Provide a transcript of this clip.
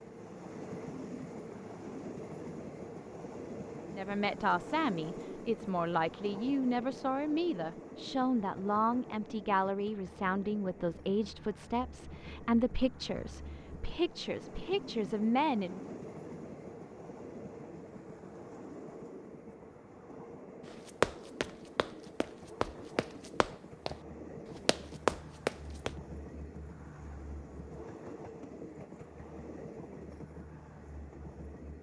Never met Ta Sammy. It's more likely you never saw him either. Shown that long, empty gallery resounding with those aged footsteps, and the pictures. Pictures of men and...